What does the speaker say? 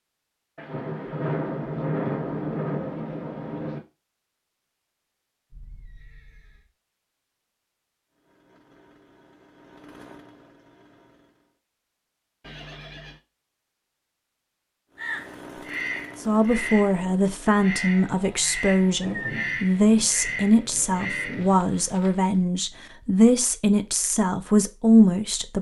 Saw before her the phantom of exposure. This in itself was a revenge. This in itself was almost the